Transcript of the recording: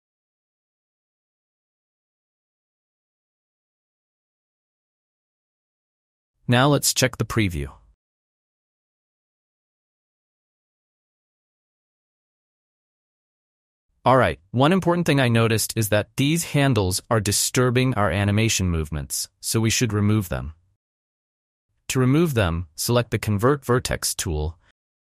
Now let's check the preview. Alright, one important thing I noticed is that these handles are disturbing our animation movements, so we should remove them. To remove them, select the Convert Vertex tool